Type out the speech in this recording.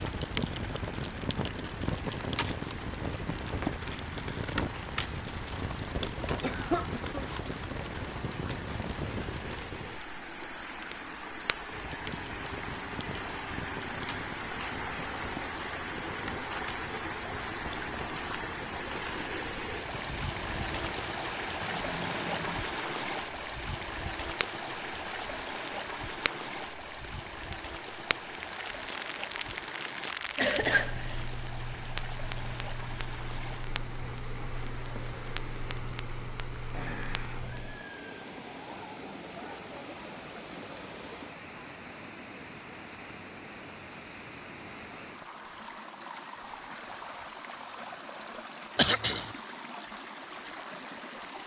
(no speech)